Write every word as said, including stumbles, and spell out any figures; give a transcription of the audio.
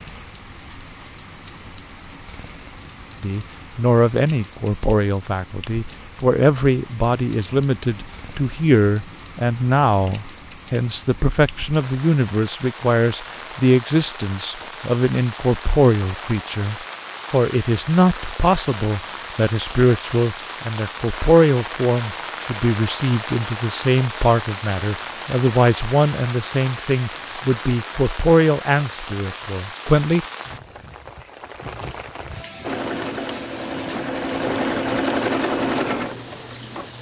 nor of any corporeal faculty, for every body is limited to here and now. Hence the perfection of the universe requires the existence of an incorporeal creature, for it is not possible that a spiritual and a corporeal form should be received into the same part of matter, otherwise one and the same thing would be corporeal and spiritual. Consequently,